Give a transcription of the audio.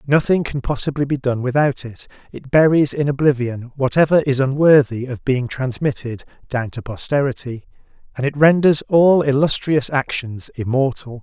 Nothing can possibly be done without it. It buries in oblivion whatever is unworthy of being transmitted down to posterity, and it renders all illustrious actions immortal.